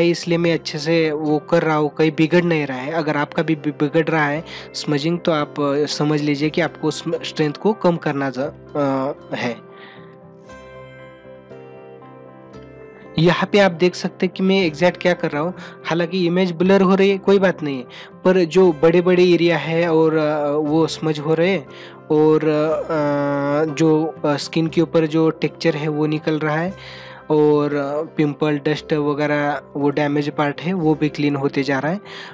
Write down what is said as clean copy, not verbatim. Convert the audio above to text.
इसलिए मैं अच्छे से वो कर रहा हूँ, कहीं बिगड़ नहीं रहा है। अगर आपका भी बिगड़ रहा है स्मजिंग तो आप समझ लीजिए कि आपको स्ट्रेंथ को कम करना है। यहाँ पे आप देख सकते हैं कि मैं एग्जैक्ट क्या कर रहा हूँ। हालांकि इमेज ब्लर हो रही है, कोई बात नहीं है, पर जो बड़े बड़े एरिया है और वो स्मज हो रहे हैं और जो स्किन के ऊपर जो टेक्सचर है वो निकल रहा है और पिंपल डस्ट वगैरह वो डैमेज पार्ट है वो भी क्लीन होते जा रहा है।